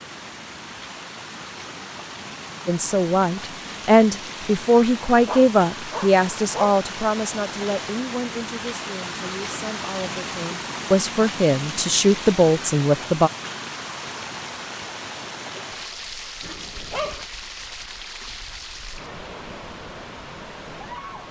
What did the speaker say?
"Then so what?" And before he quite gave up, he asked us all to promise not to let anyone into this room till your son Oliver came. Was for him to shoot the bolts and lift the box.